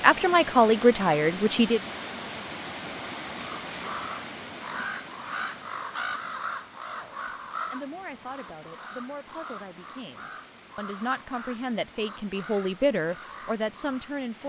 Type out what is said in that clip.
After my colleague retired, which he did. And the more I thought about it, the more puzzled I became. One does not comprehend that fate can be wholly bitter, or that some turn in fortune